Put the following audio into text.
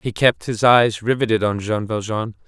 He kept his eyes riveted on Jean Valjean,